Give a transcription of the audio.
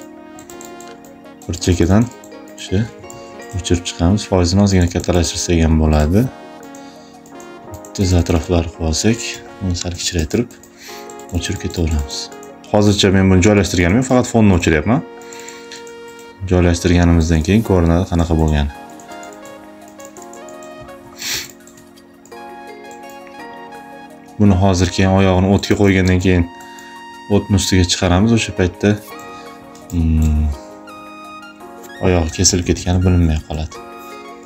bir chekkadan o'chirib chiqamiz. Foizini ozgina kattalashtirsak ham bo'ladi. Tez atroflari qilib olsak, uni sal kichraytirib o'chirib ketaveramiz. Hozircha men buni joylashtirganim, faqat fonni o'chiryapman. Joylashtirganimizdan keyin ko'rinadi qanaqa bo'lgani. Buni hozir keyin oyog'ini o'tga qo'ygandan keyin o'tni ustiga chiqaramiz. O'sha paytda oyog'i kesilib ketgani bilinmay qoladi.